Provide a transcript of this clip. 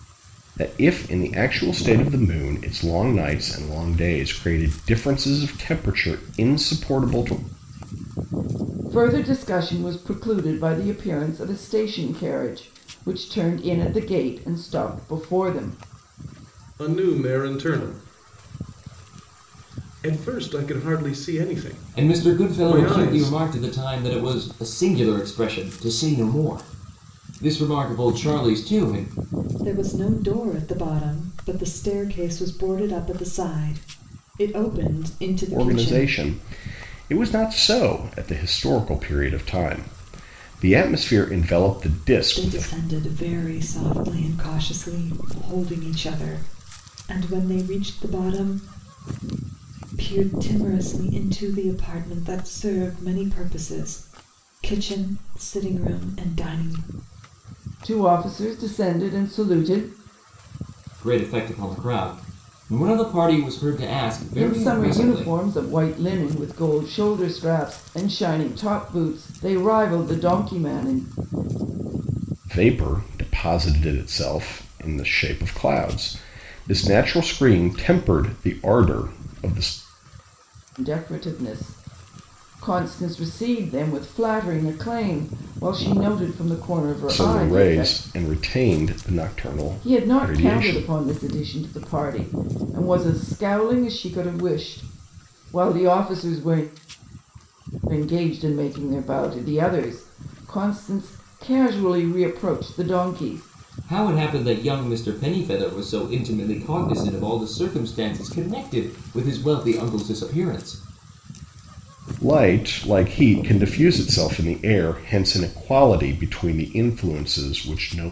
that if in the actual state of the moon, its long nights and long days created differences of temperature insupportable to... Further discussion was precluded by the appearance of a station carriage, which turned in at the gate and stopped before them. A new mare internal. At first I could hardly see anything. And Mr. Goodfellow acutely remarked at the time that it was a singular expression, to see no more. This remark of old Charlie's too, and... There was no door at the bottom, but the staircase was boarded up at the side. It opened into the organization. Kitchen. It was not so at the historical period of time. The atmosphere enveloped the disc. They descended very softly and cautiously, holding each other, and when they reached the bottom, peered timorously into the apartment that served many purposes: kitchen, sitting room, and dining room. 2 officers descended and saluted. Great effect upon the crowd. And one of the party was heard to ask very in summer uniforms of white linen with gold shoulder straps and shining top boots, they rivaled the donkey man in... Vapor deposited itself in the shape of clouds. This natural screen tempered the ardor of the decorativeness. Constance received them with flattering acclaim, while she noted from the corner of her eye rays and retained the nocturnal He had not counted upon this addition to the party, and was as scowling as she could have wished. While the officers were engaged in making their bow to the others, Constance casually reapproached the donkeys. How it happened that young Mr. Pennyfeather was so intimately cognizant of all the circumstances connected with his wealthy uncle's disappearance. Light, like heat, can diffuse itself in the air, hence an equality between the influences which no